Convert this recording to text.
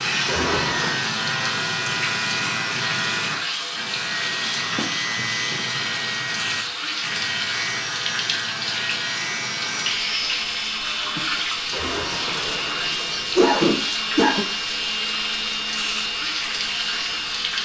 (no speech)